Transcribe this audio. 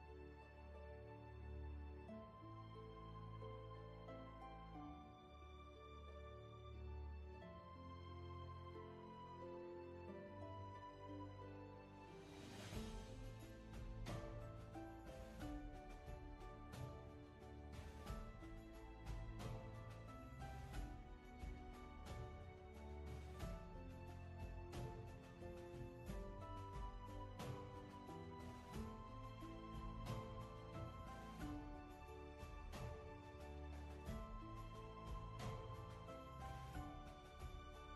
(no speech)